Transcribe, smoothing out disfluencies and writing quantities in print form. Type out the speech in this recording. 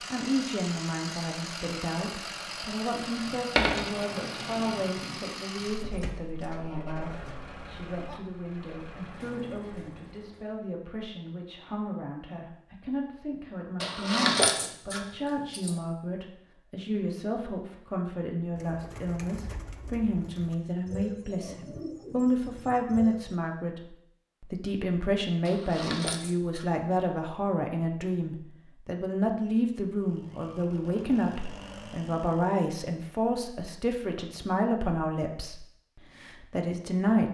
I'm easy in my mind for having spit it out, but I want to interpret the world that's far away to take the real taste of it out of my mouth. She went to the window and threw it open to dispel the oppression which hung around her. I cannot think how it must be now, but I charge you, Margaret, as you yourself hope for comfort in your last illness, bring him to me that I may bless him. Only for 5 minutes, Margaret. The deep impression made by the interview was like that of a horror in a dream that will not leave the room, although we waken up and rub our eyes and force a stiff, rigid smile upon our lips. That is tonight.